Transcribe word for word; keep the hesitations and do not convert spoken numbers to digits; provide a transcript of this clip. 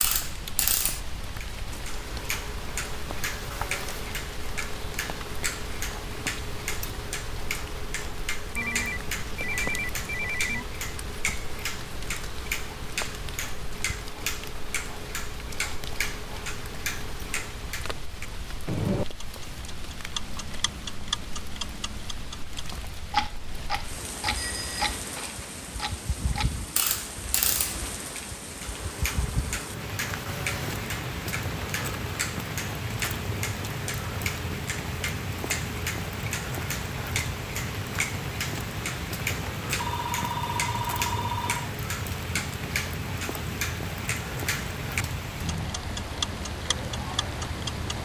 (no speech)